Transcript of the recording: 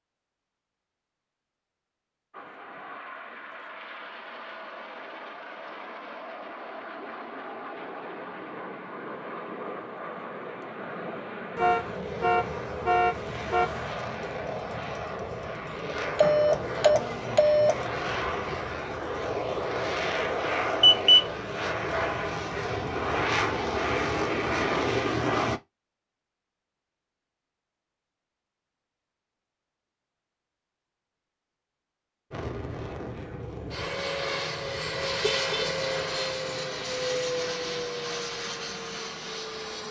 (no speech)